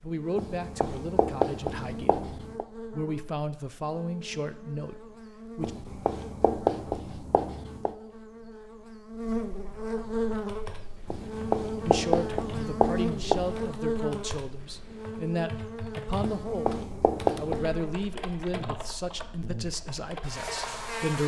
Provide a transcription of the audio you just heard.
We rode back to our little cottage at Highgate, where we found the following short note, which... In short, the parting shelf of their cold shoulders, and that, upon the whole, I would rather leave England with such impetus as I possess than